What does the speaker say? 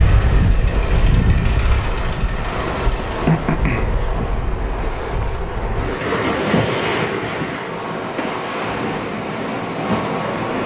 (no speech)